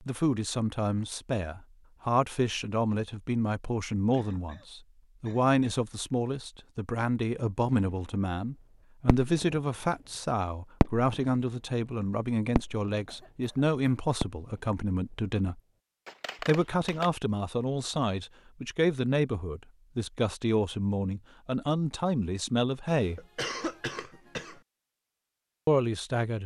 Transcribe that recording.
The food is sometimes spare. Hard fish and omelette have been my portion more than once. The wine is of the smallest, the brandy abominable to man, and the visit of a fat sow grouting under the table and rubbing against your legs is no impossible accompaniment to dinner. They were cutting aftermath on all sides, which gave the neighbourhood, this gusty autumn morning, an untimely smell of hay. Morley staggered